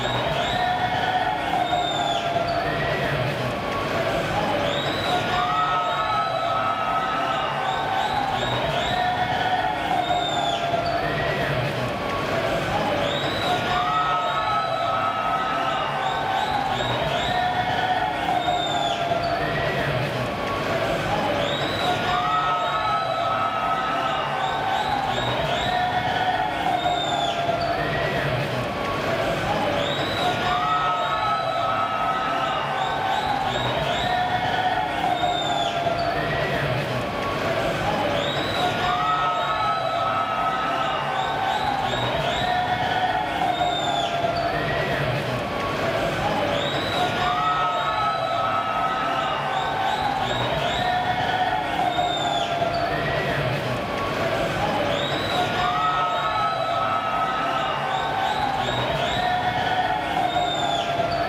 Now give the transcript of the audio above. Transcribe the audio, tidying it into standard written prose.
(no speech)